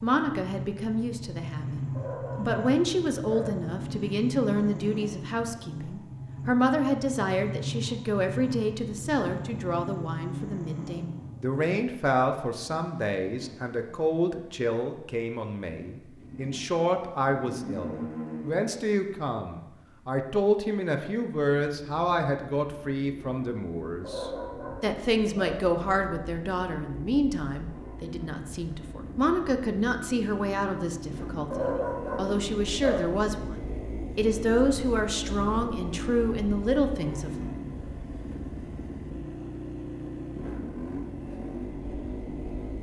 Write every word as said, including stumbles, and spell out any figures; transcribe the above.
Monica had become used to the habit, but when she was old enough to begin to learn the duties of housekeeping, her mother had desired that she should go every day to the cellar to draw the wine for the midday. The rain fell for some days, and a cold chill came on May. In short, I was ill. "Whence do you come?" I told him in a few words how I had got free from the Moors. That things might go hard with their daughter in the meantime, they did not seem to foresee. Monica could not see her way out of this difficulty, although she was sure there was one. It is those who are strong and true in the little things of life.